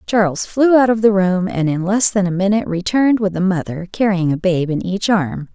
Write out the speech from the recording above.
Charles flew out of the room and in less than a minute returned with the mother carrying a babe in each arm.